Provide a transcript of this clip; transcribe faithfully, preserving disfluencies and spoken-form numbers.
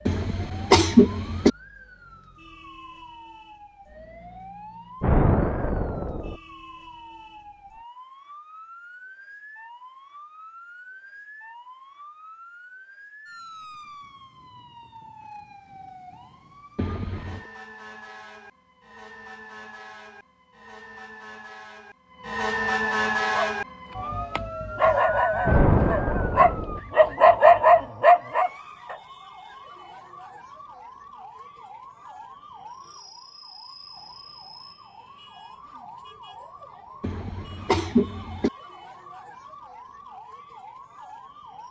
(no speech)